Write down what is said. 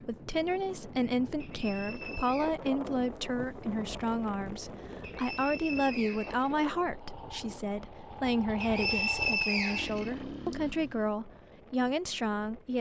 With tenderness and infant care Paula enveloped her in her strong arms. "I already love you with all my heart," she said, laying her head against Edwina's shoulder. The country girl, young and strong, yet